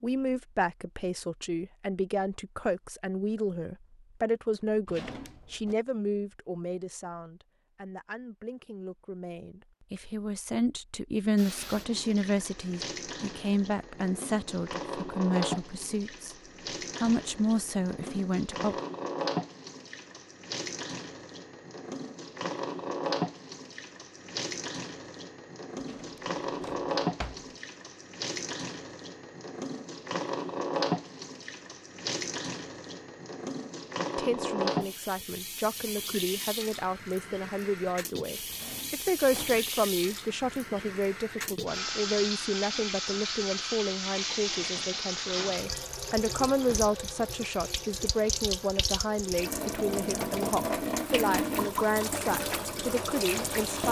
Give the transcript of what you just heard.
We moved back a pace or two and began to coax and wheedle her, but it was no good. She never moved or made a sound, and the unblinking look remained. If he were sent to even the Scottish universities, he came back unsettled for commercial pursuits. How much more so if he went to Tense relief and excitement, Jock and Makudi having it out less than 100 yards away. If they go straight from you, the shot is not a very difficult one, although you see nothing but the lifting and falling hind quarters as they canter away. And a common result of such a shot is the breaking of one of the hind legs between the hip and the hop, the life and a grand sight, for the Kudi, in spite